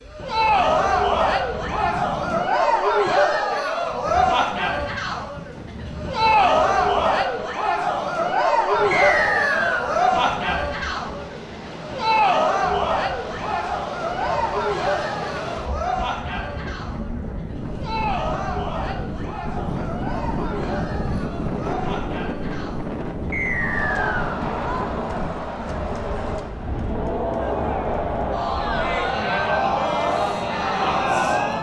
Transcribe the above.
(no speech)